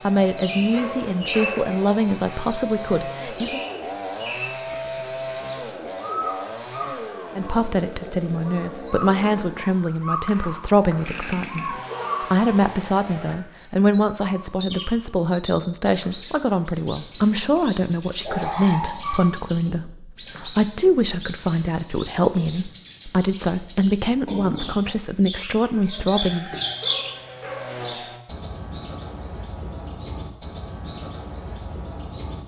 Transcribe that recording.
I made it as newsy and cheerful and loving as I possibly could, and puffed at it to steady my nerves, but my hands were trembling and my temples throbbing with excitement. I had a map beside me though, and when once I had spotted the principal hotels and stations, I got on pretty well. I'm sure I don't know what she could have meant, pondered Clorinda. I do wish I could find out if it would help me any. I did so, and became at once conscious of an extraordinary throbbing.